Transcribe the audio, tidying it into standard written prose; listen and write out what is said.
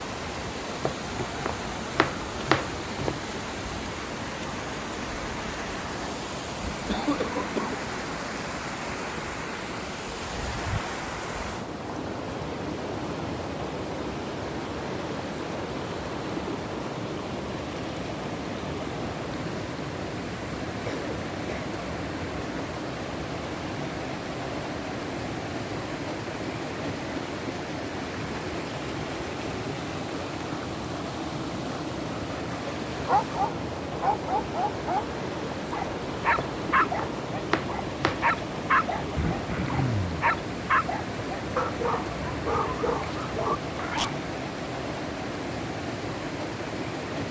(no speech)